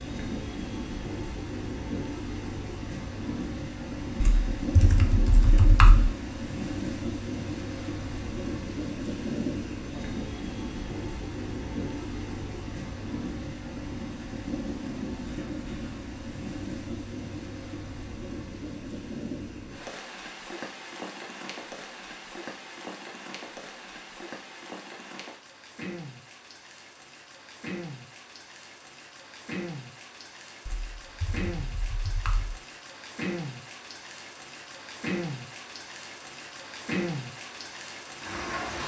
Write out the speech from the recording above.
(no speech)